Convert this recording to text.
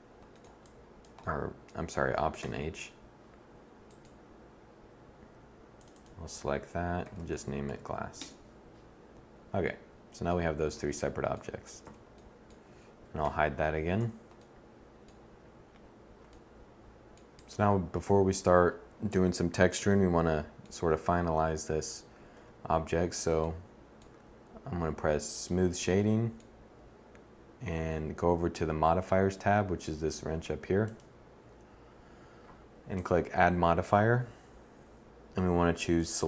or I'm sorry, Option H. We'll select that and just name it class. Okay, so now we have those 3 separate objects. And I'll hide that again. So now before we start doing some texturing, we want to sort of finalize this object. So I'm going to press Smooth Shading and go over to the Modifiers tab, which is this wrench up here, and click Add Modifier. And we want to choose